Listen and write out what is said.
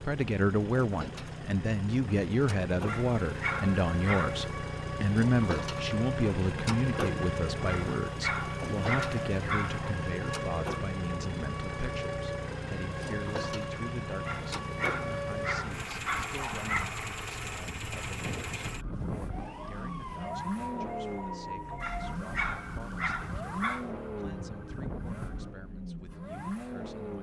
Try to get her to wear one, and then you get your head out of water and don yours. And remember, she won't be able to communicate with us by words. We'll have to get her to convey her thoughts by means of mental pictures, heading fearlessly through the darkness on the high seas, still running of the waters, or daring 1,000 dangers for the sake of the strong farmers they kill. Plan some 3-corner experiments with you, Carson.